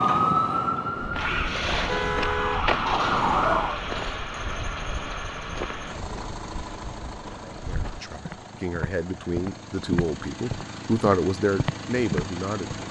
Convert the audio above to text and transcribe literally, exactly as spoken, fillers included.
Her head between the two old people, who thought it was their neighbor who nodded.